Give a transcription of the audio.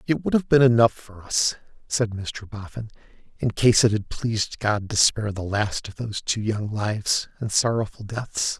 "It would have been enough for us," said Mr. Boffin, "in case it had pleased God to spare the last of those 2 young lives and sorrowful deaths."